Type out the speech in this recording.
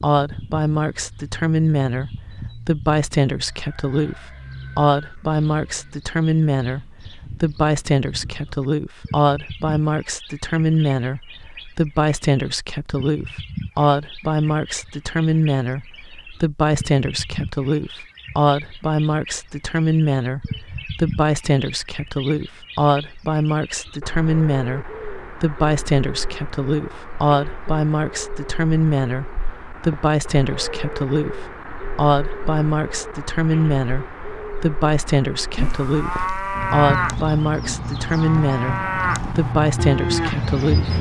awed by Mark's determined manner. The bystanders kept aloof. Awed by Mark's determined manner. The bystanders kept aloof. Awed by Mark's determined manner. The bystanders kept aloof. Awed by Mark's determined manner. The bystanders kept aloof. Awed by Mark's determined manner. The bystanders kept aloof. Awed by Mark's determined manner. The bystanders kept aloof. Awed by Mark's determined manner. The bystanders kept aloof. Awed by Mark's determined manner. The bystanders kept aloof. Awed by Mark's determined manner. The bystanders kept aloof.